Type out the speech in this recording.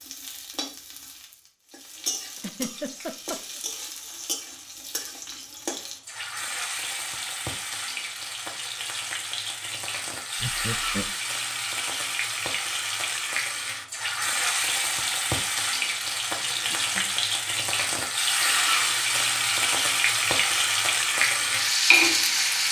(no speech)